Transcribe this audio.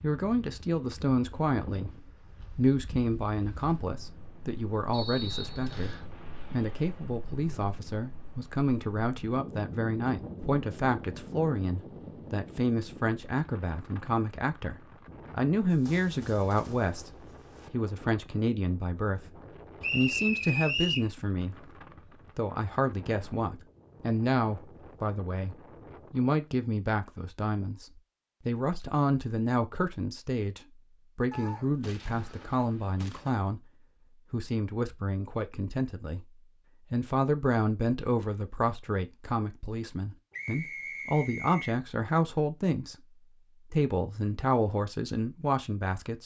You were going to steal the stones quietly. News came by an accomplice that you were already suspected, and a capable police officer was coming to rout you up that very night. Point of fact, it's Florian, that famous French acrobat and comic actor. I knew him years ago out west. He was a French-Canadian by birth, and he seems to have business for me, though I hardly guess what. And now, by the way, you might give me back those diamonds. They rushed on to the now curtained stage, breaking rudely past the Columbine and clown, who seemed whispering quite contentedly, and Father Brown bent over the prostrate comic policeman. And all the objects are household things: tables and towel horses and washing baskets,